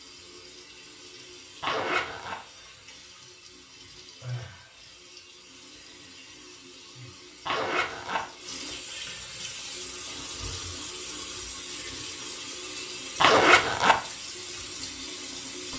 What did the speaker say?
(no speech)